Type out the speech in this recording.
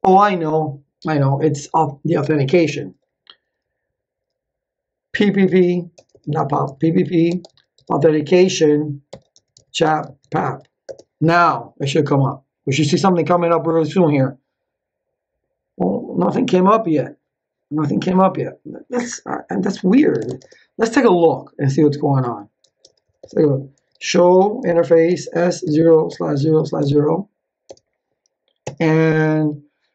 Oh, I know. It's the authentication. PPP, not POP, PPP, authentication, chat, PAP. Now it should come up. We should see something coming up really soon here. Well, nothing came up yet. Nothing came up yet. And that's weird. Let's take a look and see what's going on. Let's take a look. Show interface S0/0/0. And